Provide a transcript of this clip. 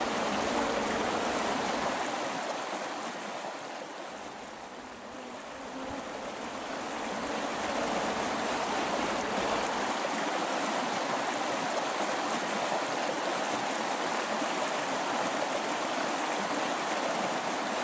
(no speech)